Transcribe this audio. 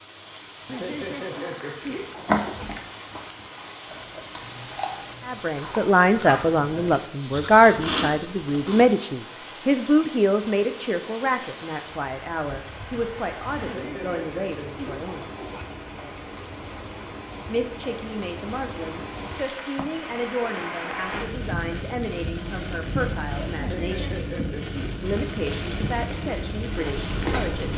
Labyrinth that lines up along the Luxembourg Gardens side of the Rue de Medici. His boot heels made a cheerful racket in that quiet hour. He was quite audibly going away to his toilette. Miss Chickie made the muslins, festooning and adorning them after designs emanating from her fertile imagination, limitations of that essentially British intelligence